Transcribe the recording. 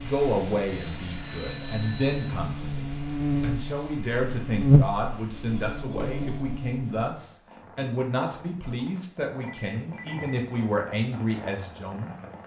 Go away and be good, and then come to me. And shall we dare to think God would send us away if we came thus, and would not be pleased that we came, even if we were angry as Jonah?